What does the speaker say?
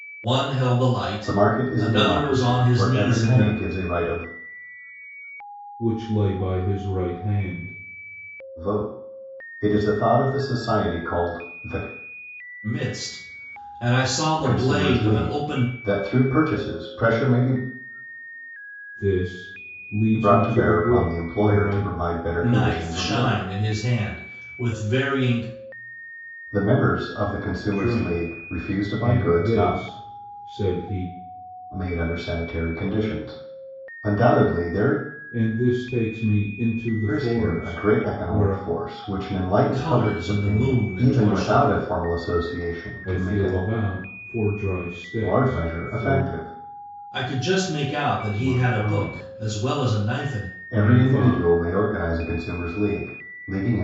One held the light, The market is a another was on democracy his where knees every at penny home. gives a right of which lay by his right hand. vote. It is the thought of the society called the Midst, and I saw the Consumers blade of an League, open that through purchases, pressure may be This leads brought to into the bear upon the book employer to provide better knife conditions of work. shine in his hand, with varying The members of the Consumers Drink. League refuse to buy And goods not this, said he, made under sanitary conditions. Undoubtedly, there and this takes me into the is here a forest, great economic where force which an enlightened public colors and the moon and even without torchlight a formal association, I can make feel a about 4 dry steps. large measure effective. I could just make out that he had a book as well as a knife in it. Every individual may organize a Consumers League, leaving